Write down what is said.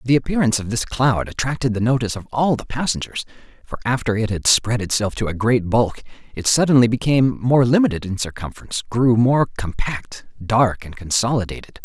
The appearance of this cloud attracted the notice of all the passengers, for after it had spread itself to a great bulk, it suddenly became more limited in circumference, grew more compact, dark, and consolidated.